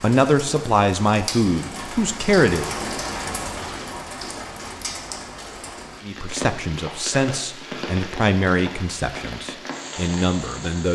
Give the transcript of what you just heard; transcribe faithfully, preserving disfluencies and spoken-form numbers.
Another supplies my food. Whose care it is? Perceptions of sense and primary conceptions in number than those